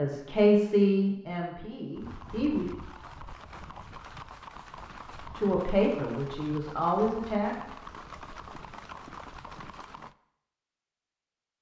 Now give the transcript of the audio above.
as KCMP, to a paper which he was always attacked